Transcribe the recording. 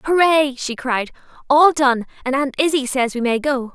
"Hooray!" she cried. "All done, and Aunt Izzy says we may go."